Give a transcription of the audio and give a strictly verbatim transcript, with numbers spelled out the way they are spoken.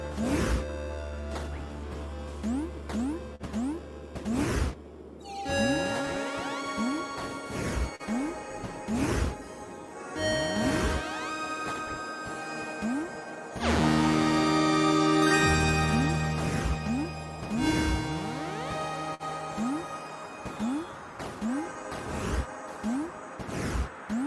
(no speech)